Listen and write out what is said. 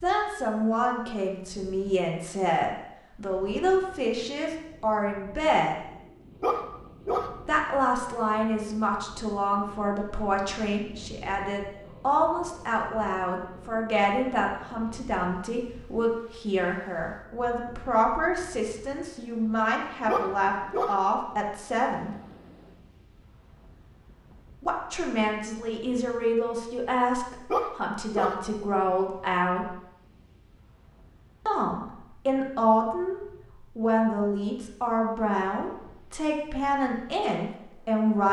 Then someone came to me and said, "The little fishes are in bed." That last line is much too long for the poetry, she added, almost out loud, forgetting that Humpty Dumpty would hear her. With proper assistance, you might have left off at 7. "What tremendously easy riddles you ask," Humpty Dumpty growled out. "No, in autumn, when the leaves are brown, take pen and ink and write